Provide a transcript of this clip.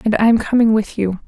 and I am coming with you.